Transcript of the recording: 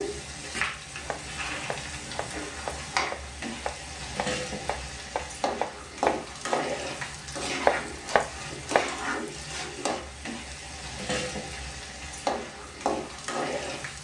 (no speech)